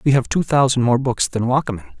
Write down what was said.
We have 2,000 more books than Wakaman.